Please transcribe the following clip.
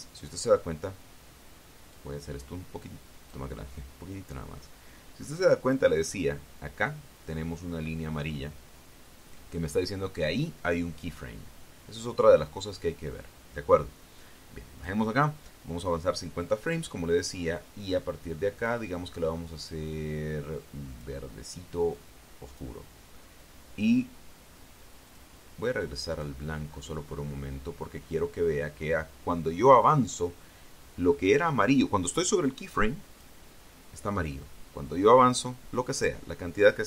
Si usted se da cuenta, voy a hacer esto un poquitito más grande, un poquitito nada más. Si usted se da cuenta, le decía, acá tenemos una línea amarilla que me está diciendo que ahí hay un keyframe. Eso es otra de las cosas que hay que ver, ¿de acuerdo? Bien, bajemos acá, vamos a avanzar 50 frames, como le decía, y a partir de acá, digamos que lo vamos a hacer verdecito oscuro. Y voy a regresar al blanco solo por un momento, porque quiero que vea que cuando yo avanzo, lo que era amarillo, cuando estoy sobre el keyframe, está amarillo. Cuando yo avanzo, lo que sea, la cantidad que